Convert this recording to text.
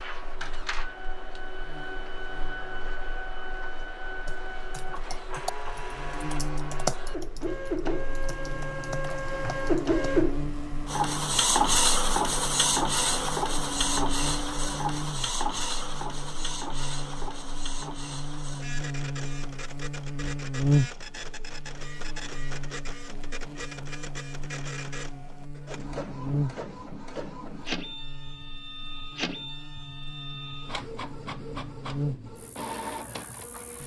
(no speech)